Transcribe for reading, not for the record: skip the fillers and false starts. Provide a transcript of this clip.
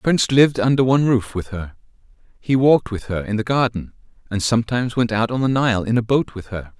Prince lived under one roof with her. He walked with her in the garden, and sometimes went out on the Nile in a boat with her.